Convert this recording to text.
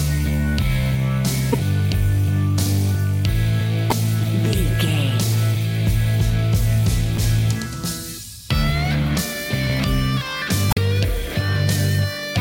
(no speech)